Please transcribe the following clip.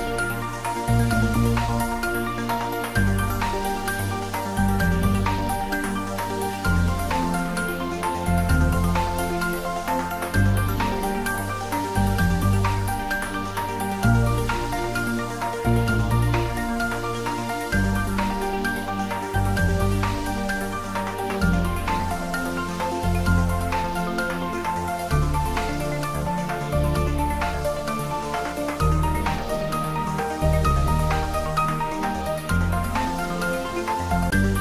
(no speech)